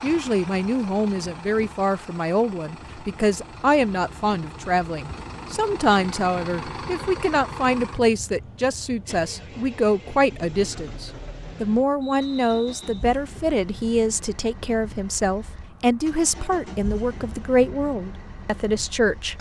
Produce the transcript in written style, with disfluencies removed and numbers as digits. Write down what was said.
Usually my new home isn't very far from my old one because I am not fond of traveling. Sometimes, however, if we cannot find a place that just suits us, we go quite a distance. The more one knows, the better fitted he is to take care of himself and do his part in the work of the great world. Methodist Church.